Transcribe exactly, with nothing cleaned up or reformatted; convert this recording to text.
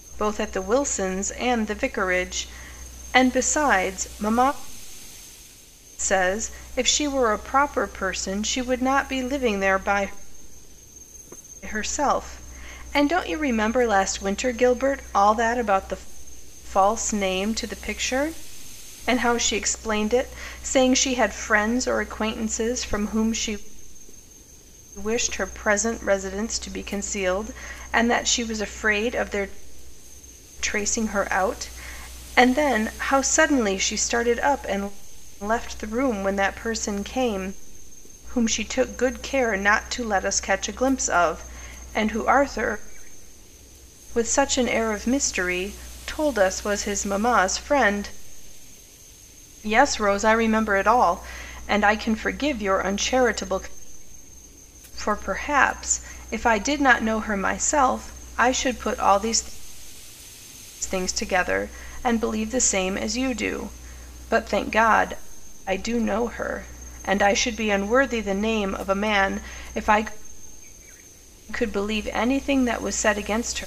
both at the Wilsons and the vicarage, and besides, Mamma says if she were a proper person she would not be living there by herself. And don't you remember last winter, Gilbert, all that about the false name to the picture, and how she explained it, saying she had friends or acquaintances from whom she wished her present residence to be concealed, and that she was afraid of their tracing her out, and then how suddenly she started up and left the room when that person came, whom she took good care not to let us catch a glimpse of, and who Arthur, with such an air of mystery, told us was his mamma's friend. Yes, Rose, I remember it all, and I can forgive your uncharitable, for perhaps, if I did not know her myself, I should put all these th things together and believe the same as you do. But thank God, I do know her, and I should be unworthy the name of a man if I could believe anything that was said against